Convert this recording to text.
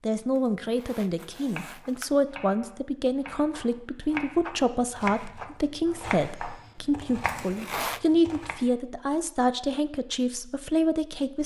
There is no one greater than the king, and so at once there began a conflict between the woodchopper's heart and the king's head. King Beautiful, you needn't fear that I'll starch the handkerchiefs or flavor the cake with